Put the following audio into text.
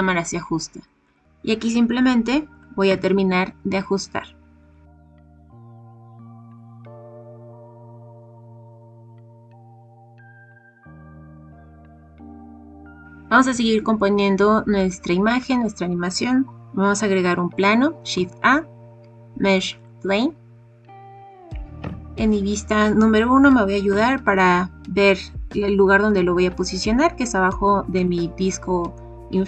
cámara se ajusta. Y aquí simplemente voy a terminar de ajustar. Vamos a seguir componiendo nuestra imagen, nuestra animación. Vamos a agregar un plano, Shift A, Mesh Plane. En mi vista número 1 me voy a ayudar para ver el lugar donde lo voy a posicionar, que es abajo de mi disco inferior.